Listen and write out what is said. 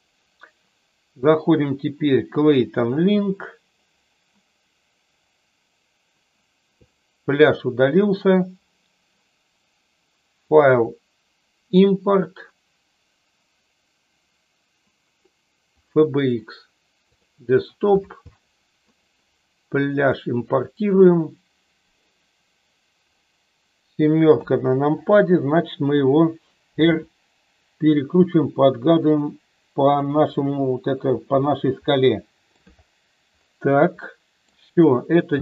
Заходим теперь Clayton Link. Пляж удалился. Файл импорт. FBX Desktop. Пляж импортируем. 7 на нампаде, значит мы его перекручиваем, подгадываем по нашему по нашей скале. Так, все, это